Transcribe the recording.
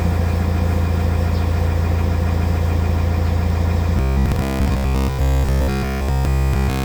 (no speech)